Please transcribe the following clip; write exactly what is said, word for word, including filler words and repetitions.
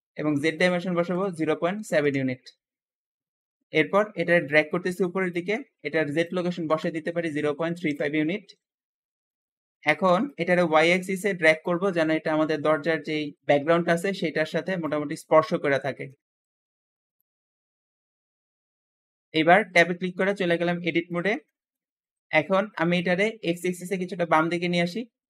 এবং Z dimension বসাবো zero point seven unit. এরপর এটা ড্র্যাগ করতেছি উপরের দিকে, এটার জেড লোকেশন বসিয়ে দিতে পারি zero point three five unit. এখন এটার ওয়াই অ্যাক্সিসে ড্র্যাগ করব যেন এটা আমাদের দরজার যেই ব্যাকগ্রাউন্ড আছে সেটার সাথে মোটামুটি স্পর্শ করে থাকে। এবার ট্যাবে ক্লিক করে চলে গেলাম এডিট মোডে। এখন আমি এটারে এক্স অ্যাক্সিসে কিছুটা বাম দিকে নিয়ে আসি,